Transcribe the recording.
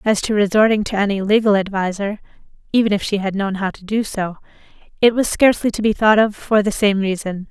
As to resorting to any legal adviser, even if she had known how to do so, it was scarcely to be thought of for the same reason.